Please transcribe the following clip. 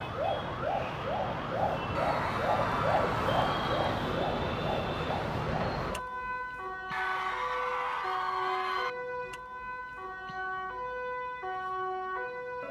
(no speech)